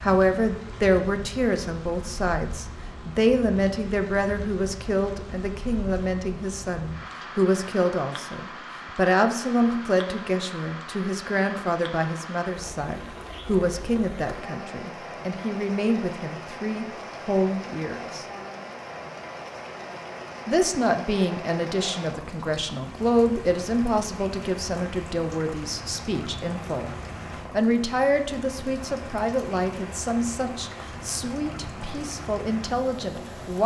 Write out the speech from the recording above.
However, there were tears on both sides, they lamenting their brother who was killed, and the king lamenting his son, who was killed also. But Absalom fled to Geshur, to his grandfather by his mother's side, who was king of that country, and he remained with him 3 whole years. This not being an edition of the Congressional Globe, it is impossible to give Senator Dilworthy's speech in full, and retired to the sweets of private life in some such sweet, peaceful, intelligent,